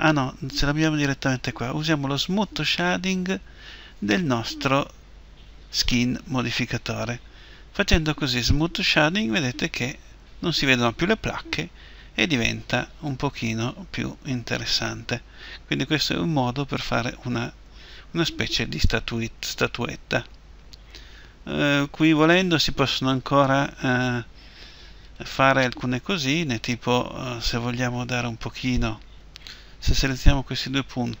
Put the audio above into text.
Ah no, ce l'abbiamo direttamente qua. Usiamo lo smooth shading del nostro skin modificatore. Facendo così smooth shading vedete che non si vedono più le placche e diventa un pochino più interessante. Quindi questo è un modo per fare una specie di statuetta. Qui volendo si possono ancora fare alcune cosine, tipo se vogliamo dare un pochino, se selezioniamo questi due punti